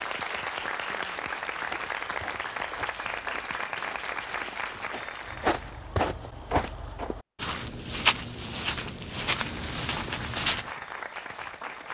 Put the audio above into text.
(no speech)